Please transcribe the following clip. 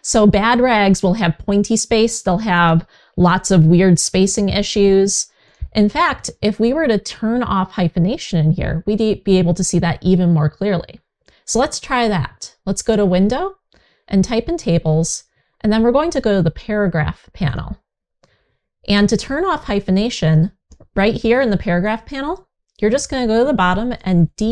So bad rags will have pointy space. They'll have lots of weird spacing issues. In fact, if we were to turn off hyphenation in here, we'd be able to see that even more clearly. So let's try that. Let's go to Window and type in Tables, and then we're going to go to the Paragraph panel. And to turn off hyphenation, right here in the Paragraph panel, you're just going to go to the bottom and